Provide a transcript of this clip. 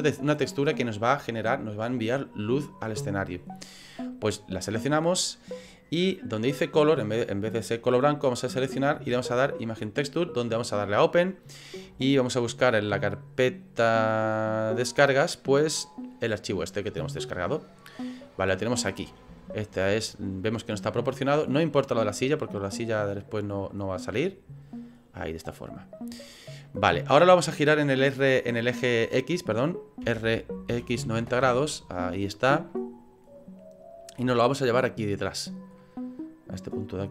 una textura que nos va a generar, nos va a enviar luz al escenario. Pues la seleccionamos y donde dice color, en vez de ser color blanco, vamos a seleccionar y vamos a dar Imagen Texture, donde vamos a darle a Open y vamos a buscar en la carpeta descargas, pues el archivo este que tenemos descargado. Vale, lo tenemos aquí. Este es, vemos que no está proporcionado. No importa lo de la silla, porque la silla después no va a salir. Ahí, de esta forma. Vale, ahora lo vamos a girar en el eje X, perdón, RX 90 grados. Ahí está. Y nos lo vamos a llevar aquí detrás, a este punto de aquí.